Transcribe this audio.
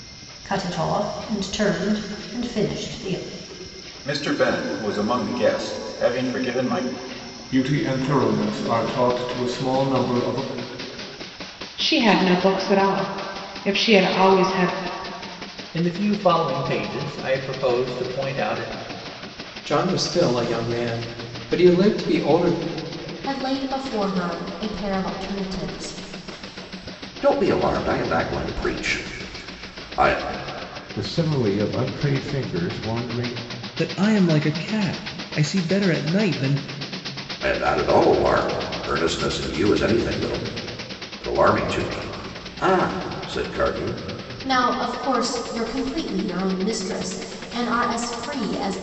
cut it off, and turned, and finished the... Mr. Bennet was among the guests, having forgiven my... Beauty and thoroughness are taught to a small number of... She had no books at all. If she had always had... In the few following pages, I propose to point out it. John was still a young man, but he lived to be older. Had laid before her a pair of alternatives. Don't be alarmed, I am not going to preach. The simile of untrained fingers wandering. That I am like a cat. I see better at night than... I am not at all alarmed. Earnestness in you is anything but alarming to me. Said Cardew. Now, of course, you're completely your own mistress, and are as free as